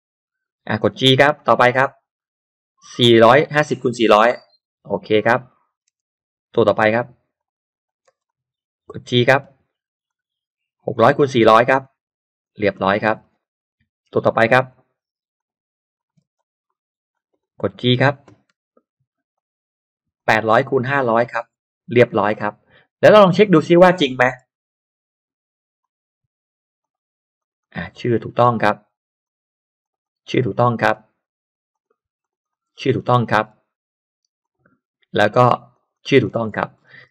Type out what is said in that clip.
กด G ครับต่อไปครับ450 คูณ 400โอเคครับตัวต่อไปครับกด G ครับ600 คูณ 400ครับเรียบร้อยครับตัวต่อไปครับกด G ครับ800 คูณ 500ครับเรียบร้อยครับแล้วเราลองเช็คดูซิว่าจริงไหมชื่อถูกต้องครับชื่อถูกต้องครับชื่อถูกต้องครับแล้วก็ชื่อถูกต้องครับ